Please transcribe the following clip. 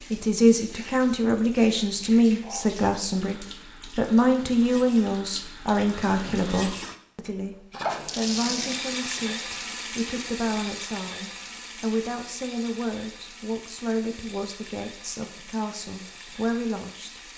"It is easy to count your obligations to me," said Glastonbury, "but mine to you and yours are incalculable." Then rising from his seat he took the Baronet's arm, and without saying a word walked slowly towards the gates of the castle where he lodged.